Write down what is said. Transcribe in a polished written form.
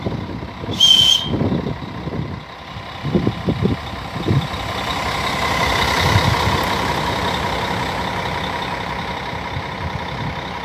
(no speech)